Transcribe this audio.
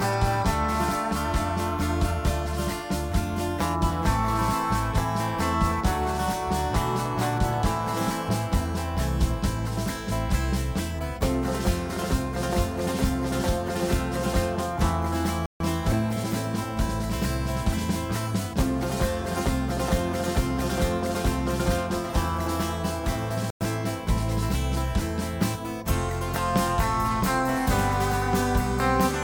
(no speech)